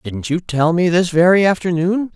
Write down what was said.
Didn't you tell me this very afternoon?